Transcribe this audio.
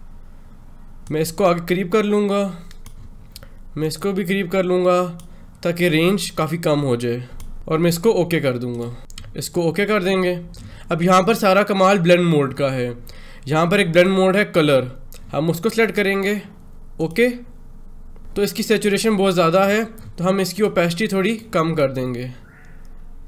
मैं इसको आगे करीब कर लूँगा, मैं इसको भी करीब कर लूँगा ताकि रेंज काफ़ी कम हो जाए, और मैं इसको ओके कर दूँगा। इसको ओके कर देंगे। अब यहाँ पर सारा कमाल ब्लेंड मोड का है। यहाँ पर एक ब्लेंड मोड है कलर, हम उसको सेलेक्ट करेंगे। ओके, तो इसकी सैचुरेशन बहुत ज़्यादा है तो हम इसकी ओपेसिटी थोड़ी कम कर देंगे।